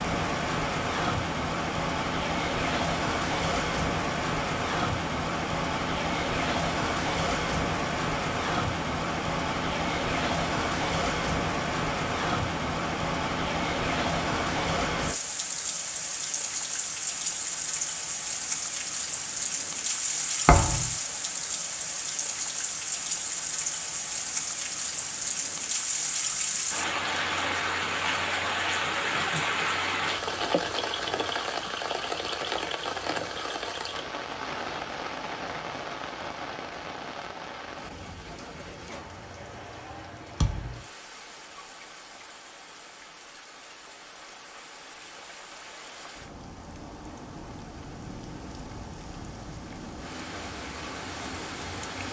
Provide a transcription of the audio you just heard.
(no speech)